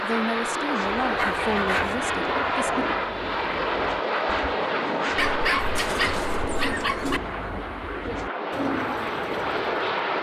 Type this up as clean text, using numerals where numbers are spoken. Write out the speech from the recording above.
Though no esteem or love had formerly existed, this